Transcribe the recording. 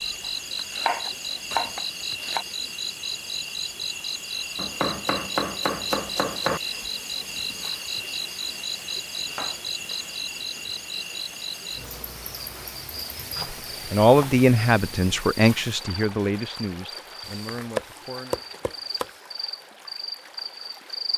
And all of the inhabitants were anxious to hear the latest news and learn what the foreigner...